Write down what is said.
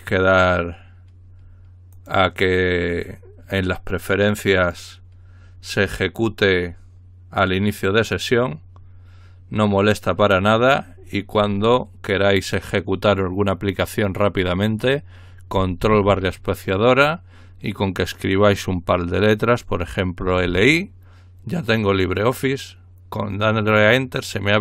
que dar a que en las preferencias se ejecute al inicio de sesión. No molesta para nada, y cuando queráis ejecutar alguna aplicación rápidamente, control barra espaciadora, y con que escribáis un par de letras, por ejemplo LI, ya tengo LibreOffice. Con dándole a Enter se me abre